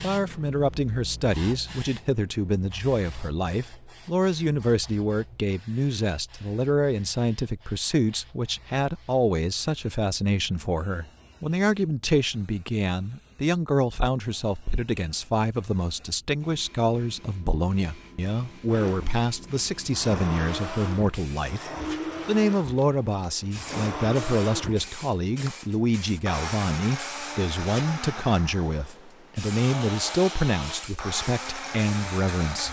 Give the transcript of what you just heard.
Far from interrupting her studies, which had hitherto been the joy of her life, Laura's university work gave new zest to the literary and scientific pursuits which had always such a fascination for her. When the argumentation began, the young girl found herself pitted against 5 of the most distinguished scholars of Bologna, where were passed the 67 years of her mortal life. The name of Laura Bassi, like that of her illustrious colleague, Luigi Galvani, is one to conjure with, and a name that is still pronounced with respect and reverence.